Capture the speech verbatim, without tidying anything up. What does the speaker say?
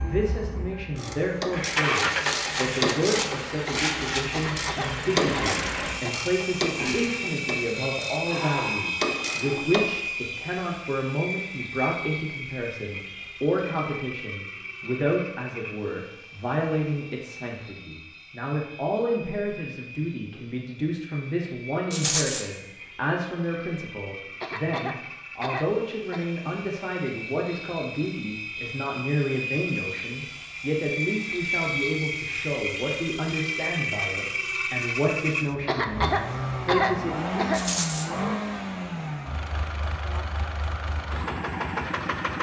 This estimation therefore shows that the work of such a disposition is dignified and places it infinitely above all values, with which it cannot for a moment be brought into comparison or competition, without, as it were, violating its sanctity. Now, if all imperatives of duty can be deduced from this one imperative, as from their principle, then, although it should remain undecided what is called duty is not merely a vain notion, yet at least we shall be able to show what we understand by it, and what this notion places it